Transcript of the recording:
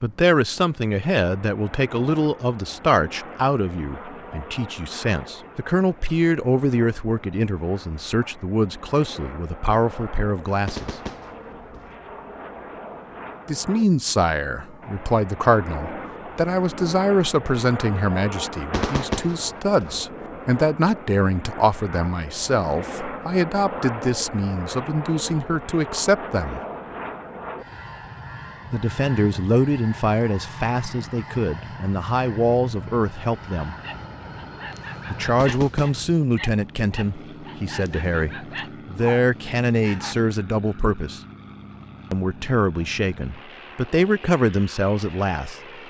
But there is something ahead that will take a little of the starch out of you and teach you sense. The colonel peered over the earthwork at intervals and searched the woods closely with a powerful pair of glasses. "This means, sire," replied the cardinal, "that I was desirous of presenting Her Majesty with these 2 studs, and that not daring to offer them myself, I adopted this means of inducing her to accept them." The defenders loaded and fired as fast as they could, and the high walls of earth helped them. "The charge will come soon, Lieutenant Kenton," he said to Harry. "Their cannonade serves a double purpose." And were terribly shaken, but they recovered themselves at last.